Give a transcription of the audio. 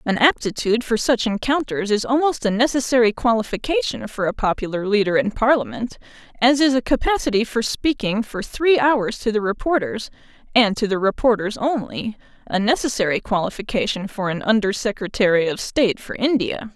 An aptitude for such encounters is almost a necessary qualification for a popular leader in Parliament, as is a capacity for speaking for 3 hours to the reporters, and to the reporters only, a necessary qualification for an Under-Secretary of State for India.